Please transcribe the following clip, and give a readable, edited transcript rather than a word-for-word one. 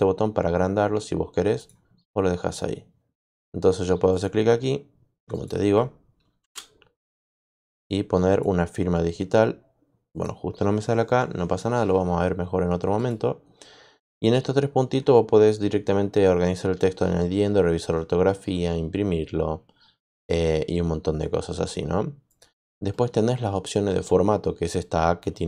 este botón para agrandarlo si vos querés, o lo dejas ahí. Entonces yo puedo hacer clic aquí, como te digo, y poner una firma digital. Bueno, justo no me sale acá, no pasa nada, lo vamos a ver mejor en otro momento. Y en estos 3 puntitos vos podés directamente organizar el texto añadiendo, revisar la ortografía, imprimirlo y un montón de cosas así, ¿no? Después tenés las opciones de formato, que es esta A que tiene